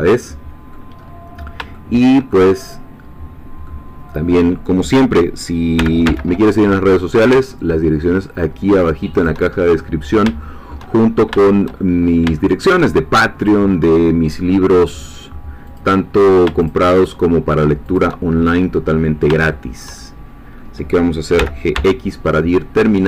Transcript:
Y pues también, como siempre, si me quieres seguir en las redes sociales, las direcciones aquí abajito en la caja de descripción, junto con mis direcciones de Patreon, de mis libros, tanto comprados como para lectura online totalmente gratis. Así que vamos a hacer GX para ir terminando.